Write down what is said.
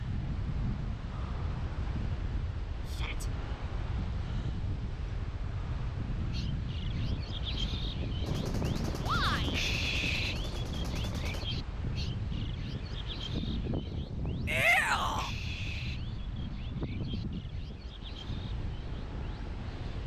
Shit. Why? Ew!